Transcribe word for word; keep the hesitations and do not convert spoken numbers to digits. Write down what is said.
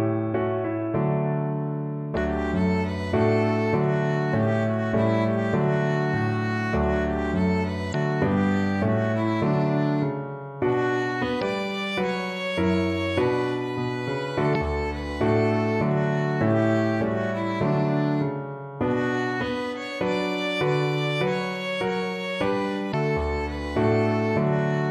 (no speech)